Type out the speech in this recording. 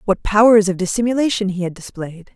What powers of dissimulation he had displayed!